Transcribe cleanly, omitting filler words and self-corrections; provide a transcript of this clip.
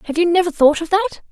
Have you never thought of that?